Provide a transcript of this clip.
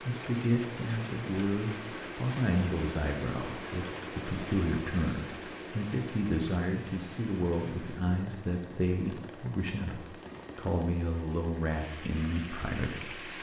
Let's begin as we would outlining those eyebrows with a peculiar turn, as if he desired to see the world with eyes that they overshadow. Call me a little rash in private,